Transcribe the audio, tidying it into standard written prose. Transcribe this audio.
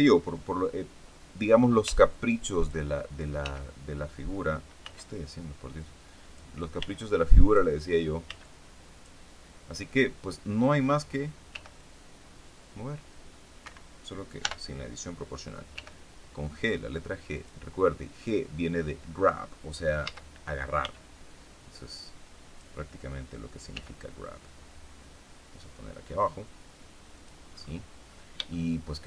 digamos, los caprichos de la figura. ¿Qué estoy haciendo, por Dios? Los caprichos de la figura, le decía yo. Así que, pues, no hay más que mover. Solo que sin la edición proporcional. Con G, la letra G. Recuerde, G viene de grab, o sea, agarrar. Eso es prácticamente lo que significa grab. Vamos a poner aquí abajo. ¿Sí? Y pues